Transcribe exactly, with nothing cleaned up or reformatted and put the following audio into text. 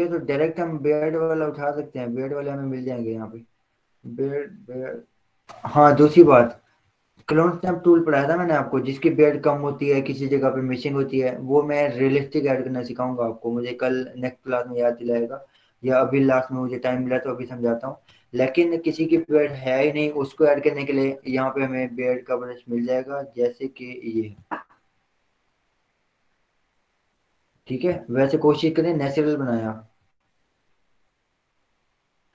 तो डायरेक्ट हम बेड वाला उठा सकते हैं, बेड वाले हमें मिल जाएंगे यहाँ पे। बेड बेड हाँ दूसरी बात, क्लोन स्नैप टूल पढ़ाया था मैंने आपको, जिसकी बेड कम होती है, किसी जगह पे मिसिंग होती है, वो मैं रियलिस्टिक ऐड करना सिखाऊंगा आपको। मुझे कल नेक्स्ट क्लास में याद दिलाएगा, या अभी लास्ट में मुझे टाइम मिला तो अभी समझाता हूँ। लेकिन किसी की बेड है ही नहीं, उसको ऐड करने के लिए यहाँ पे हमें बेड का ब्रश मिल जाएगा, जैसे कि ये, ठीक है। वैसे कोशिश करें नेचुरल बनाया।